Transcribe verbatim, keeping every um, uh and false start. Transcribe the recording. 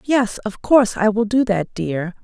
Yes, of course I will do that, dear.